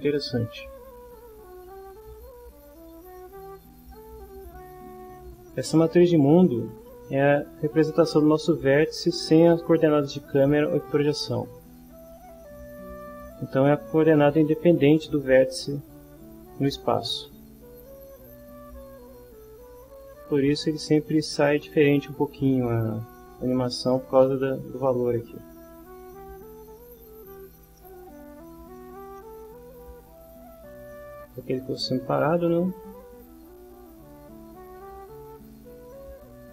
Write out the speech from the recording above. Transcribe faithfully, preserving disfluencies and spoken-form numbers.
Interessante. Essa matriz de mundo é a representação do nosso vértice sem as coordenadas de câmera ou de projeção. Então é a coordenada independente do vértice no espaço. Por isso ele sempre sai diferente um pouquinho a animação por causa da, do valor aqui. Aquele que fosse sendo parado, não?